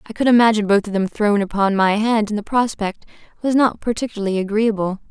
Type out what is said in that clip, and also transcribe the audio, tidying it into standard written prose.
I could imagine both of them thrown upon my head, and the prospect was not particularly agreeable.